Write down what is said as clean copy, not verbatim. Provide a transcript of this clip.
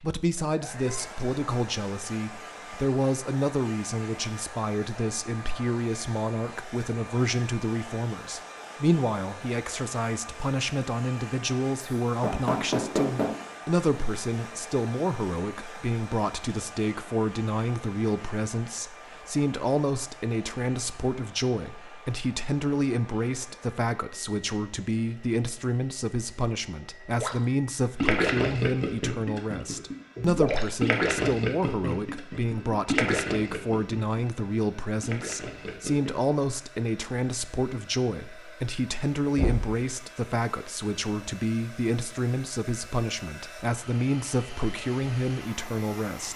But besides this political jealousy, there was another reason which inspired this imperious monarch with an aversion to the reformers. Meanwhile, he exercised punishment on individuals who were obnoxious to him. Another person, still more heroic, being brought to the stake for denying the real presence, seemed almost in a transport of joy, and he tenderly embraced the faggots which were to be the instruments of his punishment, as the means of procuring him eternal rest. Another person, still more heroic, being brought to the stake for denying the real presence, seemed almost in a transport of joy, and he tenderly embraced the faggots which were to be the instruments of his punishment, as the means of procuring him eternal rest.